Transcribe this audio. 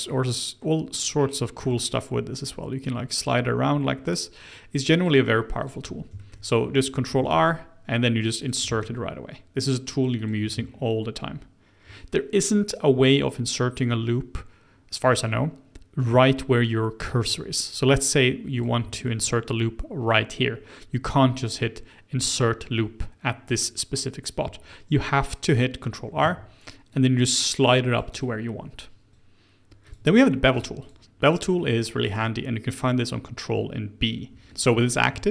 all sorts of cool stuff with this as well. You can like slide around like this. It's generally a very powerful tool. So just Control R and then you just insert it right away. This is a tool you're gonna be using all the time. There isn't a way of inserting a loop, as far as I know, right where your cursor is. So let's say you want to insert a loop right here. You can't just hit insert loop at this specific spot. You have to hit Control R and then you just slide it up to where you want. Then we have the bevel tool. Bevel tool is really handy and you can find this on Control and B. So with this active,